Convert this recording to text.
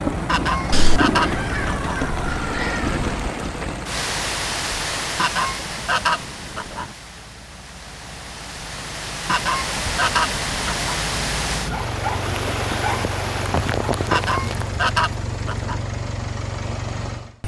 (no speech)